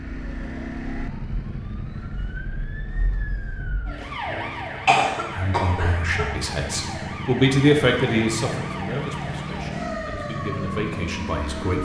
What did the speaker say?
And Von Braun shook his head, will be to the effect that he is suffering from nervous prostration and has been given a vacation by his great